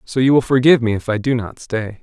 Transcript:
so you will forgive me if I do not stay.